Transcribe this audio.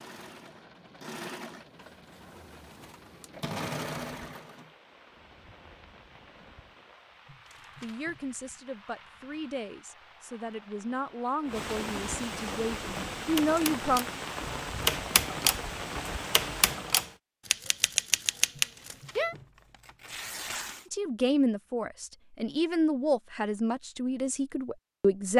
The year consisted of but 3 days, so that it was not long before he received his wages. You know you plenty of game in the forest, and even the wolf had as much to eat as he could weigh.